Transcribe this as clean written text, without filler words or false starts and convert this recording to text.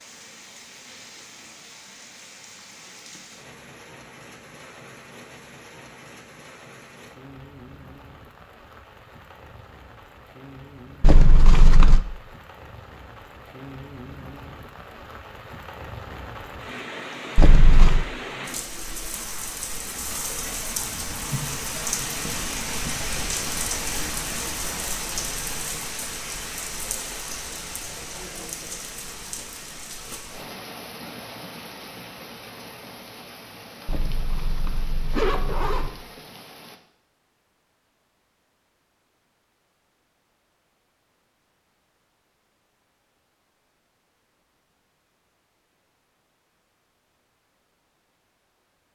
(no speech)